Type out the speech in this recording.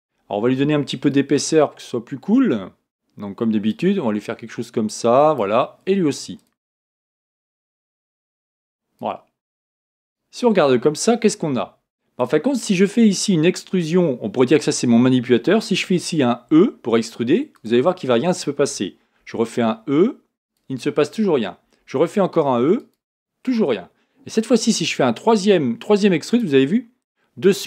Alors on va lui donner un petit peu d'épaisseur pour que ce soit plus cool. Donc comme d'habitude, on va lui faire quelque chose comme ça, voilà, et lui aussi. Voilà. Si on regarde comme ça, qu'est-ce qu'on a? En fin de compte, si je fais ici une extrusion, on pourrait dire que ça c'est mon manipulateur. Si je fais ici un E pour extruder, vous allez voir qu'il ne va rien se passer. Je refais un E, il ne se passe toujours rien. Je refais encore un E, toujours rien. Et cette fois-ci, si je fais un troisième extrude, vous avez vu, dessus,